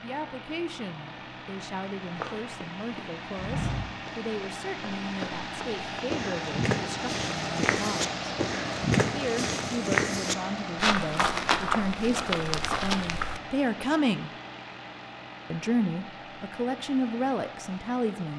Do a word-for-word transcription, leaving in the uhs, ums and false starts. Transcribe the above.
The application, they shouted in hoarse and mirthful chorus, for they were certainly near that state favorable to destruction of their lives. Here, Hubert, who had gone to the window, returned hastily, exclaiming, "They are coming!" The journey, a collection of relics and talismans